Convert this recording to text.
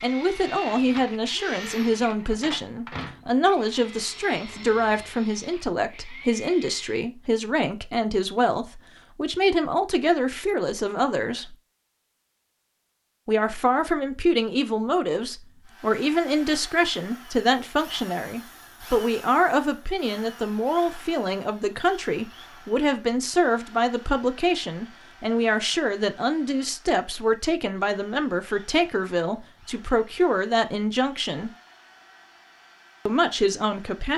and with it all he had an assurance in his own position, a knowledge of the strength derived from his intellect, his industry, his rank, and his wealth, which made him altogether fearless of others. We are far from imputing evil motives, or even indiscretion, to that functionary, but we are of opinion that the moral feeling of the country would have been served by the publication, and we are sure that undue steps were taken by the member for Tankerville to procure that injunction. So much his own capacity